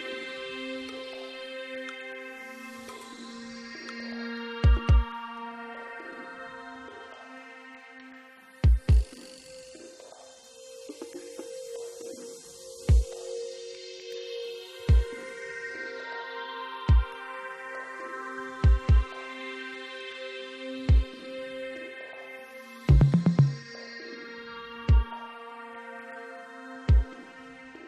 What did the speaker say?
(no speech)